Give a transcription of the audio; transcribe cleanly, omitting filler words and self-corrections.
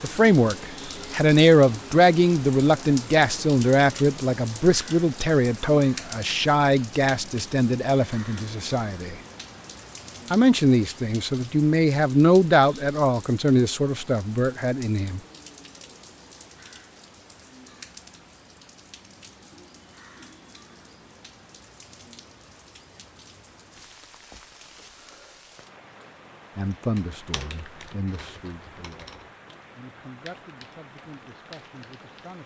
The framework had an air of dragging the reluctant gas cylinder after it like a brisk little terrier towing a shy, gas-distended elephant into society. I mention these things so that you may have no doubt at all concerning the sort of stuff Bert had in him. And thunderstorms in the streets below. And conducted the subsequent discussions with astonishing